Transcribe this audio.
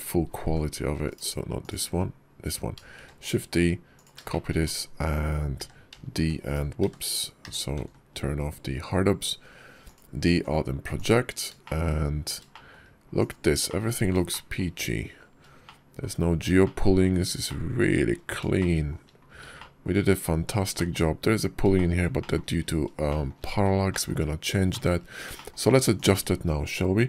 full quality of it. So not this one, this one. Shift D, copy this, and D, and whoops. So turn off the hard ups. D, Alt, and project, and look at this. Everything looks peachy. There's no geo pulling. This is really clean. We did a fantastic job. There's a pulling in here, but that's due to parallax. We're gonna change that. So let's adjust it now, shall we?